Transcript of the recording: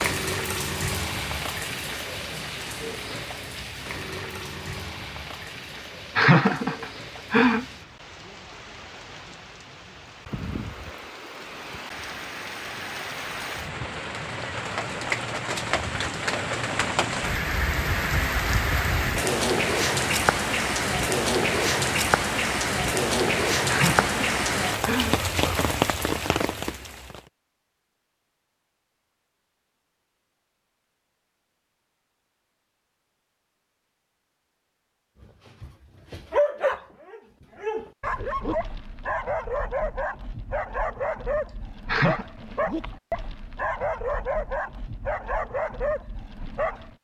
(no speech)